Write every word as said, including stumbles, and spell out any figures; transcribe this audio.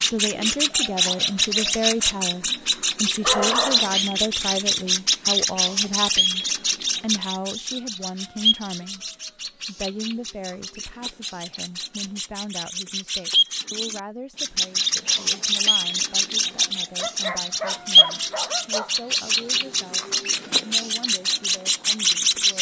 So they entered together into the fairy palace, and she told her godmother privately how all had happened, and how she had won King Charming, begging the fairy to pacify him when he found out his mistake. We will rather suppose that she is maligned by her stepmother and by Troutina, who is so ugly herself that no wonder she bears envy toward